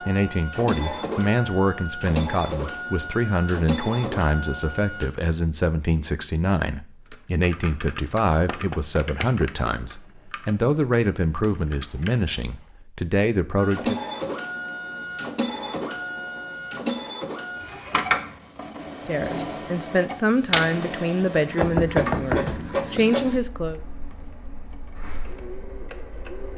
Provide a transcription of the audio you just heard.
In 1840, a man's work in spinning cotton was 320 times as effective as in 1769. In 1855, it was 700 times. And though the rate of improvement is diminishing, today the productivity stairs and spent some time between the bedroom and the dressing room, changing his clothes.